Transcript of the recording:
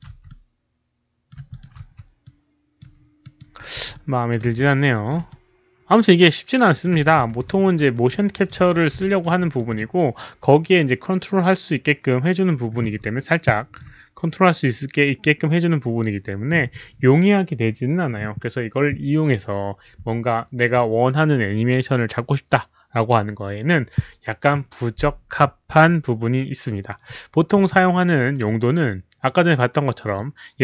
마음에 들진 않네요. 아무튼 이게 쉽진 않습니다. 보통은 이제 모션 캡처를 쓰려고 하는 부분이고, 거기에 이제 컨트롤 할 수 있게끔 해주는 부분이기 때문에, 살짝 컨트롤 할 수 있게끔 해주는 부분이기 때문에 용이하게 되지는 않아요. 그래서 이걸 이용해서 뭔가 내가 원하는 애니메이션을 잡고 싶다 라고 하는 거에는 약간 부적합한 부분이 있습니다. 보통 사용하는 용도는 아까 전에 봤던 것처럼